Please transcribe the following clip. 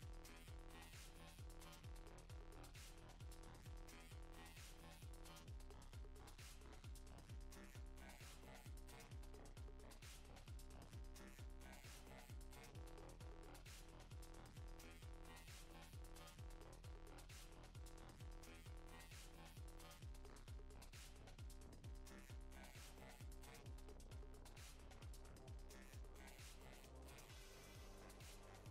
(no speech)